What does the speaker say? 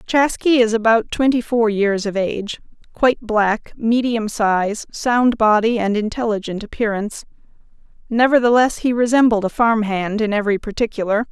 Chasky is about 24 years of age, quite black, medium size, sound body, and intelligent appearance. Nevertheless, he resembled a farmhand in every particular,